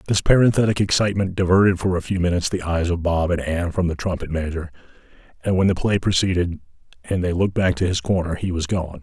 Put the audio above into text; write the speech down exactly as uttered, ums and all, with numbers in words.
This parenthetic excitement diverted for a few minutes the eyes of Bob and Ann from the trumpet major, and when the play proceeded and they looked back to his corner, he was gone.